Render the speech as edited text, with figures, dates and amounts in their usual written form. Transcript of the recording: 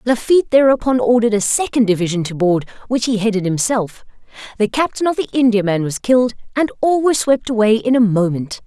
Lafitte thereupon ordered a second division to board, which he headed himself. The captain of the Indiaman was killed, and all were swept away in a moment.